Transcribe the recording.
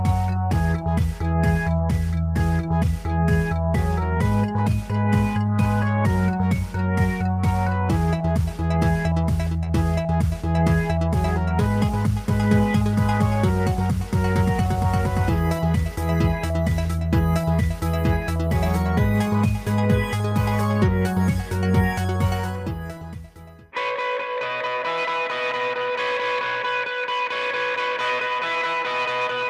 (no speech)